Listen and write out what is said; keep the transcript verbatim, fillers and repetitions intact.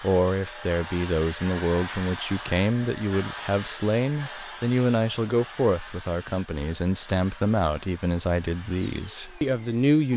or if there be those in the world from which you came that you would have slain, then you and I shall go forth with our companies, and stamp them out, even as I did these. Of the new